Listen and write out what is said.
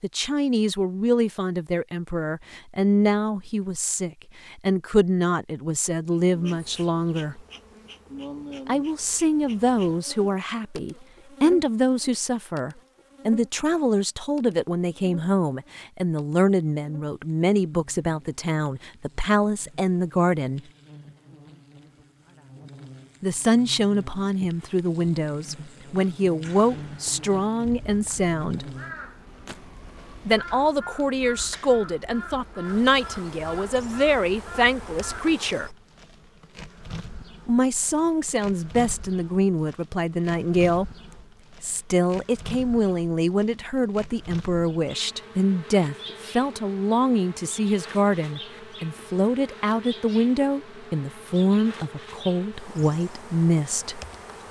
The Chinese were really fond of their emperor, and now he was sick and could not, it was said, live much longer. I will sing of those who are happy and of those who suffer. And the travelers told of it when they came home, and the learned men wrote many books about the town, the palace, and the garden. The sun shone upon him through the windows when he awoke strong and sound. Then all the courtiers scolded and thought the nightingale was a very thankless creature. "My song sounds best in the greenwood," replied the nightingale. Still, it came willingly when it heard what the emperor wished. Then Death felt a longing to see his garden and floated out at the window in the form of a cold white mist.